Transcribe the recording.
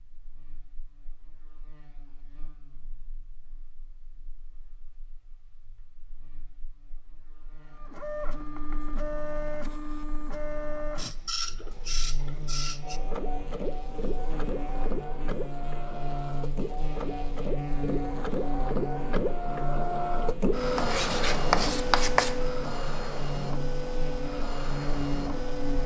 (no speech)